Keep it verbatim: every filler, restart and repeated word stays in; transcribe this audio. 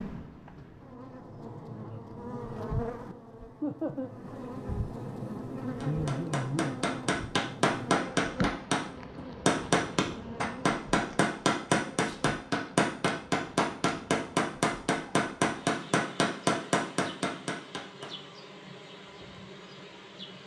(no speech)